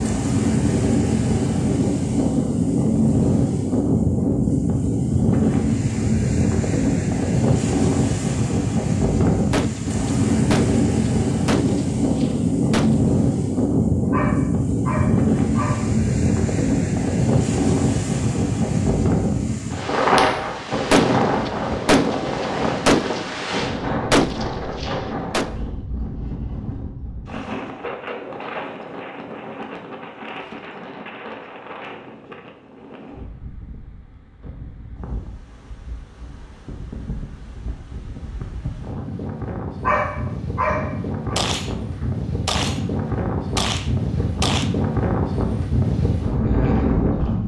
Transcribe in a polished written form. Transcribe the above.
(no speech)